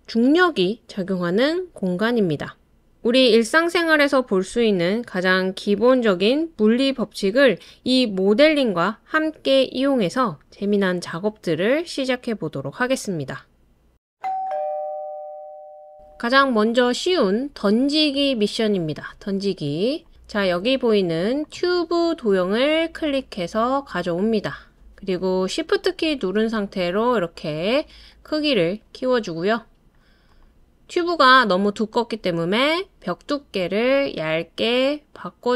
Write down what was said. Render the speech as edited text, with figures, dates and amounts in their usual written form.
중력이 작용하는 공간입니다. 우리 일상생활에서 볼 수 있는 가장 기본적인 물리 법칙을 이 모델링과 함께 이용해서 재미난 작업들을 시작해 보도록 하겠습니다. 가장 먼저 쉬운 던지기 미션입니다. 던지기. 자, 여기 보이는 튜브 도형을 클릭해서 가져옵니다. 그리고 Shift 키 누른 상태로 이렇게 크기를 키워주고요. 튜브가 너무 두껍기 때문에 벽 두께를 얇게 바꿔주고